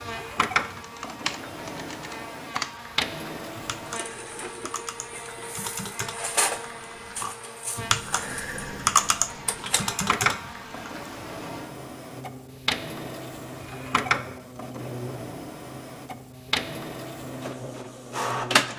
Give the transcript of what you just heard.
(no speech)